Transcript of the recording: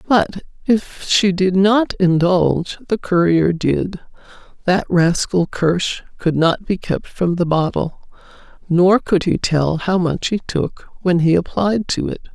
But if she did not indulge, the courier did. That rascal Kirsch could not be kept from the bottle, nor could he tell how much he took when he applied to it.